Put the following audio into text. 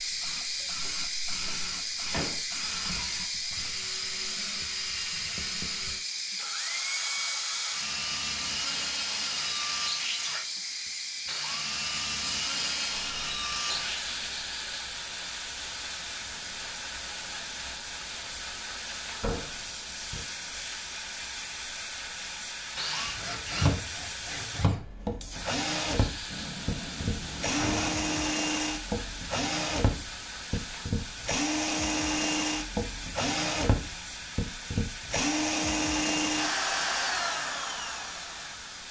(no speech)